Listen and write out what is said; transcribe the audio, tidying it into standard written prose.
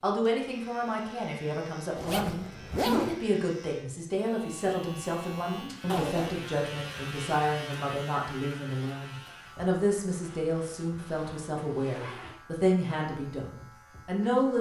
I'll do anything for him I can if he ever comes up to London. Wouldn't it be a good thing, Mrs. Dale, if he settled himself in London? An effective judgment in desiring her mother not to leave him alone. And of this Mrs. Dale soon felt herself aware. The thing had to be done. And no